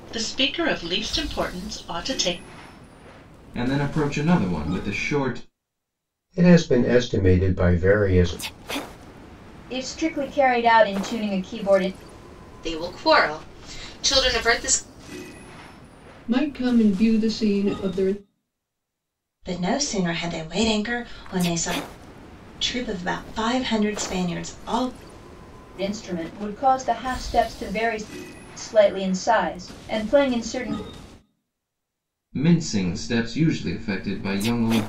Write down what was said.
The speaker of least importance ought to take... And then approach another one with a short... It has been estimated by various... If strictly carried out in tuning a keyboard, they will quarrel. Children avert this... might come and view the scene of their... But no sooner had they weighed anchor when they saw a troop of about 500 Spaniards, all... instrument would cause the half steps to vary slightly in size, and playing in certain... Mincing steps usually affected by young old...